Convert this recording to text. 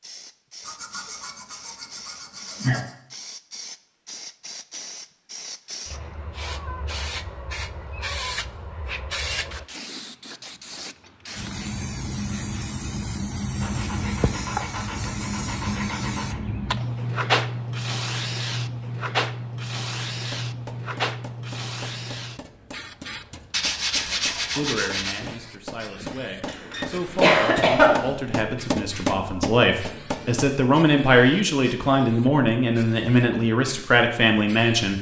Literary man, Mr. Silas Way. So far, the altered habits of Mr. Boffin's life is that the Roman Empire usually declined in the morning, and in the eminently aristocratic family mansion